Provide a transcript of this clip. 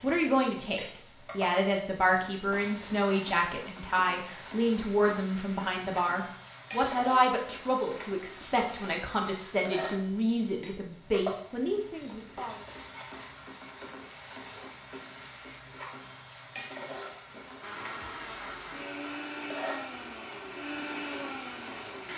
What are you going to take? He added as the barkeeper in snowy jacket and tie leaned toward them from behind the bar. What had I but trouble to expect when I condescended to reason with a bait when these things would fall?